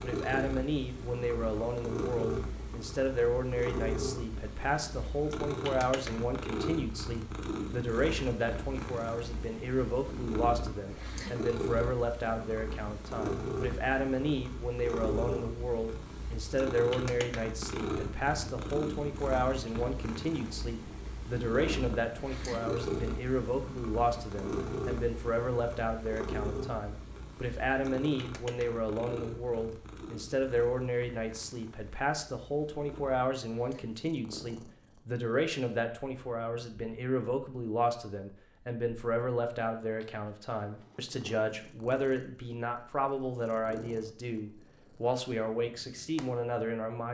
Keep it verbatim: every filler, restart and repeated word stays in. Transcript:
But if Adam and Eve, when they were alone in the world, instead of their ordinary night's sleep, had passed the whole twenty-four hours in one continued sleep, the duration of that twenty-four hours had been irrevocably lost to them, and been forever left out of their account of time. But if Adam and Eve, when they were alone in the world, instead of their ordinary night's sleep, had passed the whole twenty-four hours in one continued sleep, the duration of that twenty-four hours had been irrevocably lost to them, and been forever left out of their account of time. But if Adam and Eve, when they were alone in the world, instead of their ordinary night's sleep, had passed the whole twenty-four hours in one continued sleep, the duration of that twenty-four hours had been irrevocably lost to them, and been forever left out of their account of time. To judge whether it be not probable that our ideas do, whilst we are awake, succeed one another in our minds